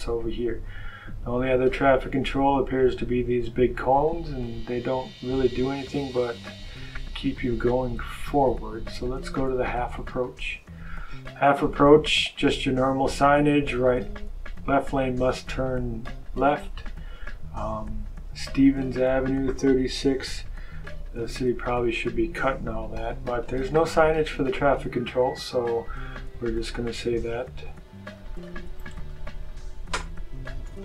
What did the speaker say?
over here. The only other traffic control appears to be these big cones, and they don't really do anything but keep you going forward. So let's go to the half approach. Half approach, just your normal signage, right, left lane must turn left. Stevens Avenue 36, the city probably should be cutting all that, but there's no signage for the traffic control, so we're just going to say that.